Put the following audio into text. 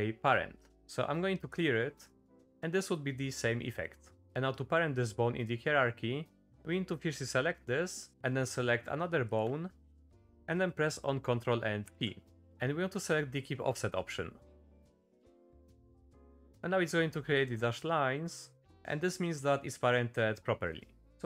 a parent. So I'm going to clear it, and this would be the same effect. And now to parent this bone in the hierarchy, we need to firstly select this, and then select another bone, and then press on Ctrl and P. And we want to select the keep offset option. And now it's going to create the dashed lines, and this means that it's parented properly.